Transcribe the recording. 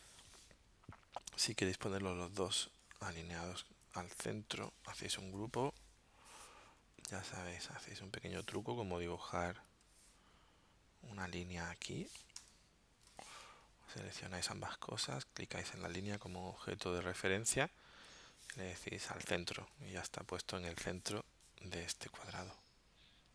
Si queréis ponerlos los dos alineados al centro, hacéis un grupo. Ya sabéis, hacéis un pequeño truco como dibujar una línea aquí. Seleccionáis ambas cosas, clicáis en la línea como objeto de referencia y le decís al centro y ya está puesto en el centro de este cuadrado.